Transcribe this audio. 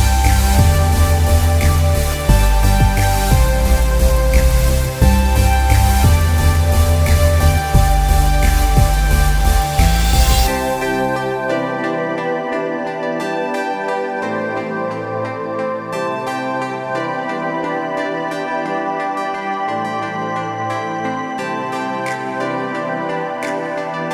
(no speech)